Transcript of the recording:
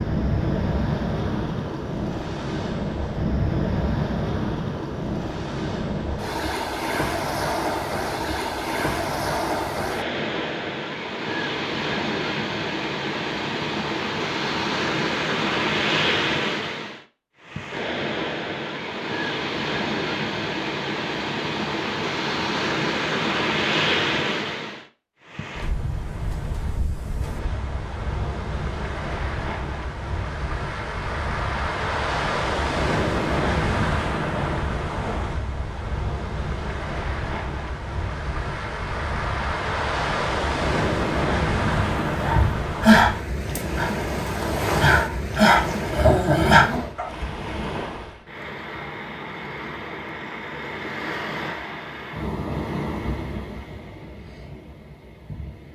(no speech)